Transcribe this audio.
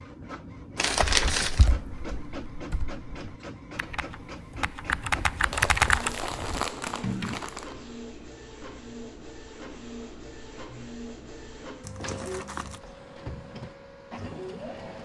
(no speech)